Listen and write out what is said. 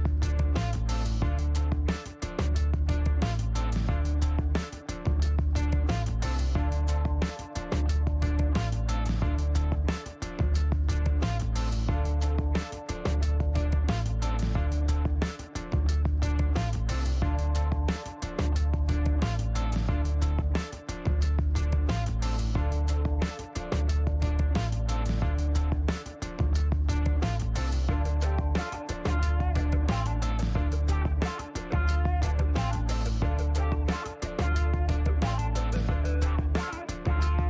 (no speech)